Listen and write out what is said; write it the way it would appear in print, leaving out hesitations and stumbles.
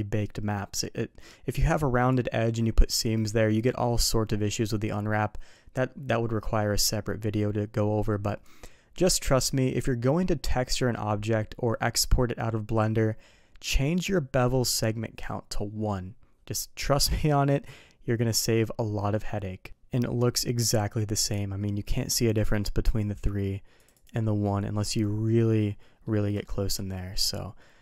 baked maps. If you have a rounded edge and you put seams there, you get all sorts of issues with the unwrap. That would require a separate video to go over, but just trust me, if you're going to texture an object or export it out of Blender, change your bevel segment count to 1. Just trust me on it, you're going to save a lot of headache. And it looks exactly the same. I mean, you can't see a difference between the 3 and the 1 unless you really, really get close in there. So